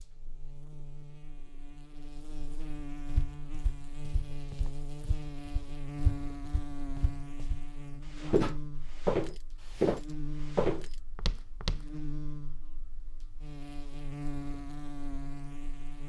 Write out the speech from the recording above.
(no speech)